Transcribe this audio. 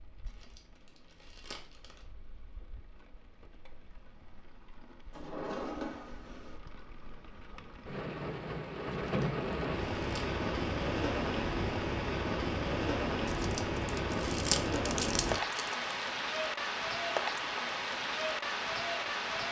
(no speech)